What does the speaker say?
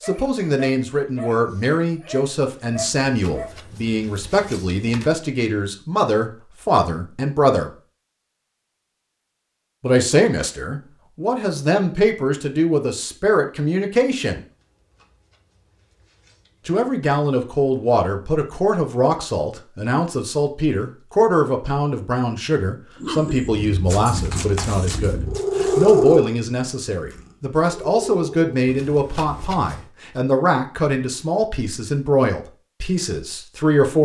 Supposing the names written were Mary, Joseph, and Samuel, being respectively the investigator's mother, father, and brother. But I say, mister, what has them papers to do with a spirit communication? To every gallon of cold water, put a quart of rock salt, an ounce of saltpeter, 1/4 pound of brown sugar. Some people use molasses, but it's not as good. No boiling is necessary. The breast also is good made into a pot pie, and the rack cut into small pieces and broiled. Pieces, 3 or 4